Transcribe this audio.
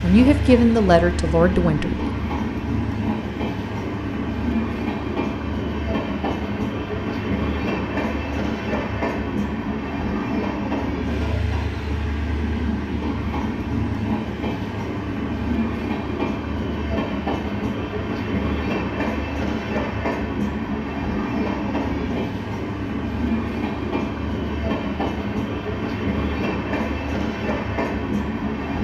when you have given the letter to Lord de Winter.